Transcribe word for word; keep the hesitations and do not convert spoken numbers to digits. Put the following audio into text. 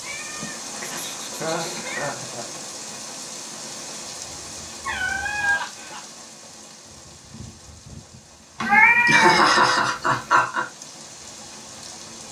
(no speech)